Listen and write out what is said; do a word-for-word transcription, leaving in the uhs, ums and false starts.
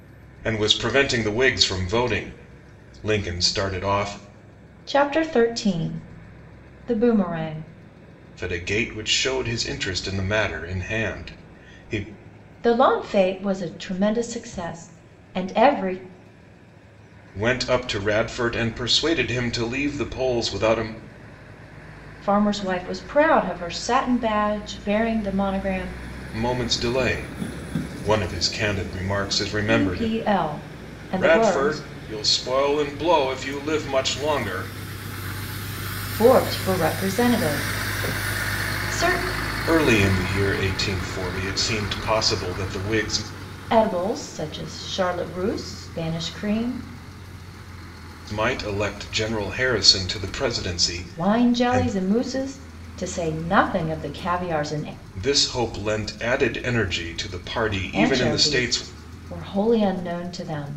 and was preventing the Whigs from voting. Lincoln started off. Chapter thirteen. The Boomerang. At a gait which showed his interest in the matter in hand. He... The lawn fete was a tremendous success, and every... went up to Radford and persuaded him to leave the polls without him. Farmer's wife was proud of her satin badge bearing the monogram moment's delay. One of his candid remarks is remembered. P L And Radford, words, you'll spoil and blow if you live much longer. Forbes for representative. Certain. Early in the year eighteen forty, it seemed possible that the Whigs... Edibles such as Charlotte Russe, Spanish cream... might elect General Harrison to the presidency. Wine jellies and, and mousses, to say nothing of the caviars and... This hope lent added energy to the party even in the states... were wholly unknown to them.